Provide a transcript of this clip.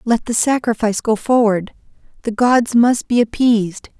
Let the sacrifice go forward. The gods must be appeased.